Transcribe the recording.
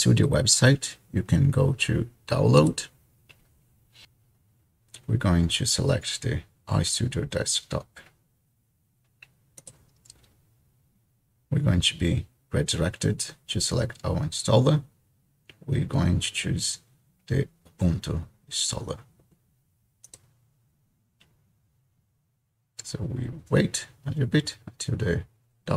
to the website, you can go to download. We're going to select the iStudio desktop. We're going to be redirected to select our installer. We're going to choose the Ubuntu installer. So we wait a little bit until the